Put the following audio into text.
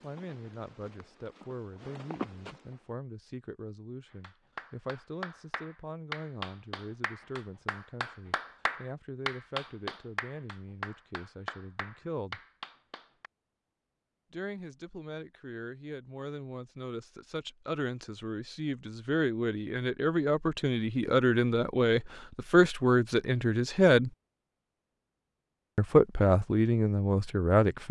My men would not budge a step forward. They mutinied and formed a secret resolution. If I still insisted upon going on, to raise a disturbance in the country, and after they had effected it, to abandon me, in which case I should have been killed. During his diplomatic career, he had more than once noticed that such utterances were received as very witty, and at every opportunity he uttered in that way the first words that entered his head. A footpath leading in the most erratic